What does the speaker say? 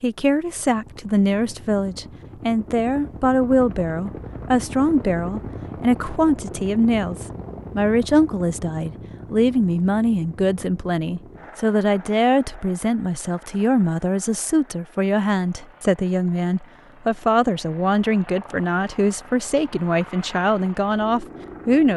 He carried a sack to the nearest village, and there bought a wheelbarrow, a strong barrel, and a quantity of nails. My rich uncle has died, leaving me money and goods in plenty, so that I dare to present myself to your mother as a suitor for your hand," said the young man. "Her father's a wandering good-for-naught who's forsaken wife and child and gone off, who knows